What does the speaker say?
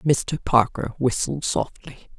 Mr. Parker whistled softly.